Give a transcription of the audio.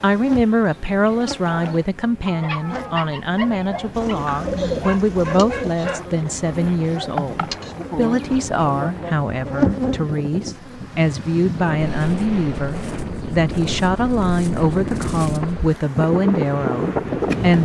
I remember a perilous ride with a companion on an unmanageable log when we were both less than 7 years old. Abilities are, however, to Reese, as viewed by an unbeliever, that he shot a line over the column with a bow and arrow, and